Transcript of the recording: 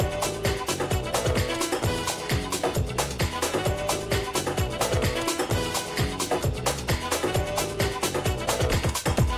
(no speech)